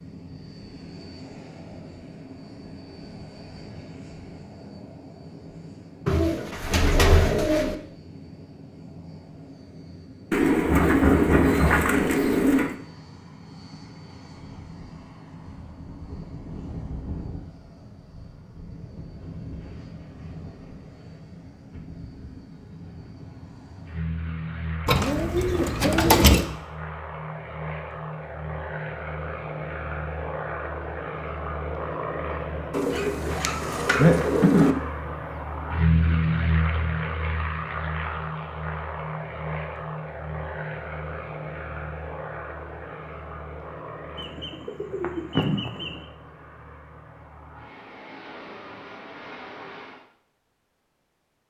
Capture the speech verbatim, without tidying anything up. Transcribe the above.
(no speech)